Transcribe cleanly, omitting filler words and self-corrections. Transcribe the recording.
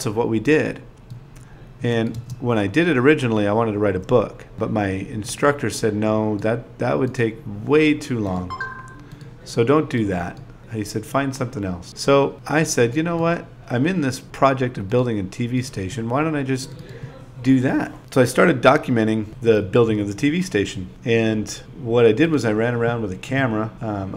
of what we did. And when I did it originally, I wanted to write a book, but my instructor said no, that would take way too long. So don't do that. He said find something else. So I said, you know what? I'm in this project of building a TV station. Why don't I just do that? So I started documenting the building of the TV station. And what I did was I ran around with a camera.